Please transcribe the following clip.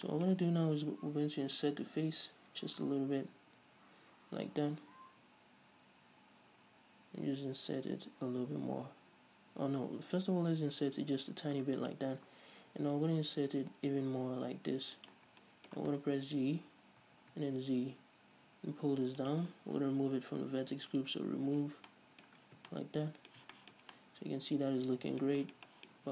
So all I'm going to do now is we're going to insert the face just a little bit like that. And just insert it a little bit more. Oh no, first of all, let's insert it just a tiny bit like that. And now I'm going to insert it even more like this. I'm going to press G and then Z and pull this down. We're going to remove it from the vertex group, so remove like that. So you can see that is looking great.